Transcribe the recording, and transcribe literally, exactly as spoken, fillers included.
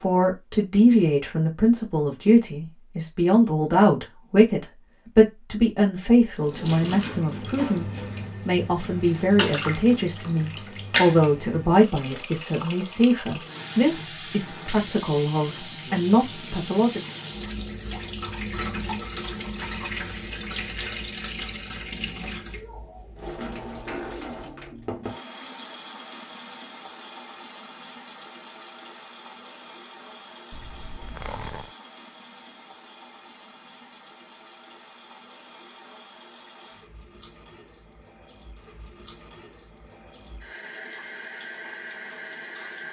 For to deviate from the principle of duty is beyond all doubt wicked, but to be unfaithful to my maxim of prudence may often be very advantageous to me, although to abide by it is certainly safer. This is practical love, and not pathological.